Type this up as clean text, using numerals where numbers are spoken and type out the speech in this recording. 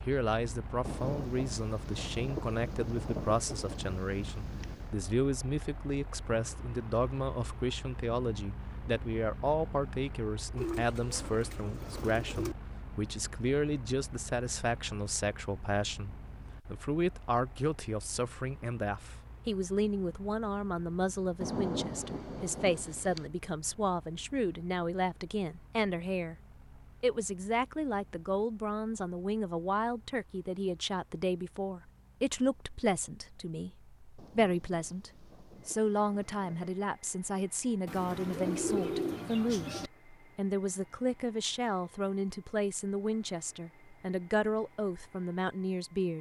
Here lies the profound reason of the chain connected with the process of generation. This view is mythically expressed in the dogma of Christian theology that we are all partakers in Adam's first transgression, which is clearly just the satisfaction of sexual passion, and through it are guilty of suffering and death. He was leaning with one arm on the muzzle of his Winchester. His face had suddenly become suave and shrewd, and now he laughed again. And her hair. It was exactly like the gold bronze on the wing of a wild turkey that he had shot the day before. It looked pleasant to me. Very pleasant. So long a time had elapsed since I had seen a garden of any sort removed. And there was the click of a shell thrown into place in the Winchester, and a guttural oath from the mountaineer's beard.